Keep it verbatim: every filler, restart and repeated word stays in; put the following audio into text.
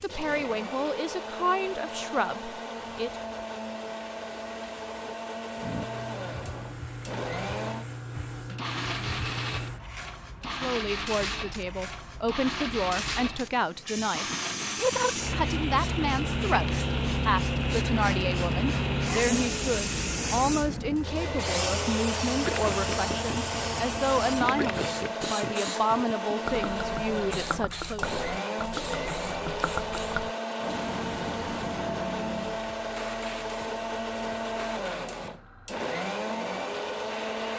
The periwinkle is a kind of shrub. It slowly towards the table, opened the drawer, and took out the knife. "Without cutting that man's throat?" asked the Thénardier woman. There he stood, almost incapable of movement or reflection, as though annihilated by the abominable things viewed at such close range.